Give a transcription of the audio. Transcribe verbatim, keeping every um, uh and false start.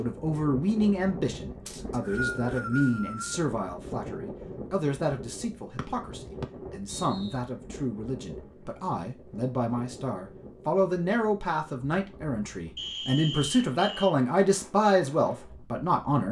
of overweening ambition, others that of mean and servile flattery, others that of deceitful hypocrisy, and some that of true religion. But I, led by my star, follow the narrow path of knight-errantry, and in pursuit of that calling I despise wealth, but not honor,